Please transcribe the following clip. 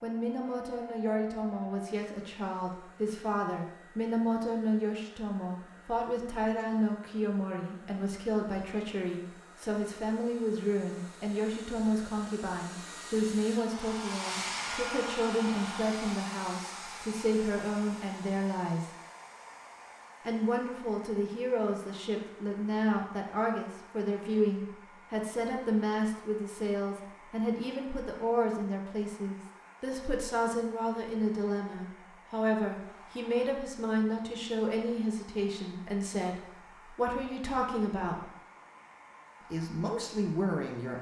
When Minamoto no Yoritomo was yet a child, his father, Minamoto no Yoshitomo, fought with Taira no Kiyomori and was killed by treachery, so his family was ruined, and Yoshitomo's concubine, whose name was Tokuo, took her children and fled from the house to save her own and their lives. And wonderful to the heroes the ship looked now that Argus, for their viewing, had set up the mast with the sails and had even put the oars in their places. This put Sazin rather in a dilemma. However, he made up his mind not to show any hesitation and said, "What are you talking about?" "Is mostly worrying your